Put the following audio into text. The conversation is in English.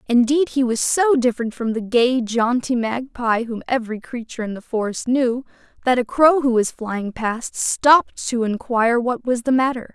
Indeed, he was so different from the gay, jaunty magpie whom every creature in the forest knew, that a crow who was flying past stopped to inquire what was the matter.